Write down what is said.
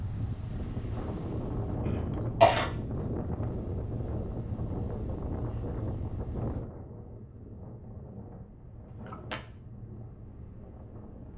(no speech)